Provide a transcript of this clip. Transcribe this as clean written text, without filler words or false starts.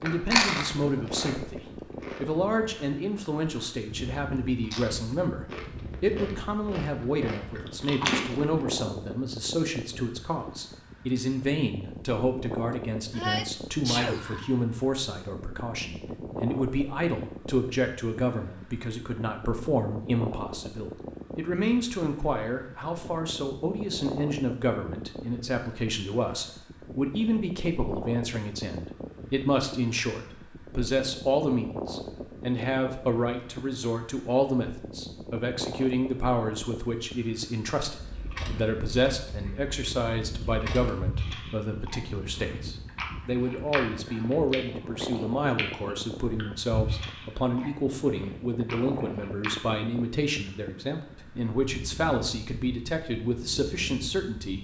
independent of this motive of sympathy. If a large and influential state should happen to be the aggressing member, it would commonly have weight enough with its neighbors to win over some of them as associates to its cause. It is in vain to hope to guard against events too mighty for human foresight or precaution, and it would be idle to object to a government because it could not perform impossibility. It remains to inquire how far so odious an engine of government, in its application to us, would even be capable of answering its end. It must, in short, possess all the means, and have a right to resort to all the methods of executing the powers with which it is entrusted, that are possessed and exercised by the government of the particular states. They would always be more ready to pursue the milder course of putting themselves upon an equal footing with the delinquent members by an imitation of their example, in which its fallacy could be detected with sufficient certainty